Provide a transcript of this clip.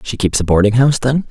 She keeps a boarding house then?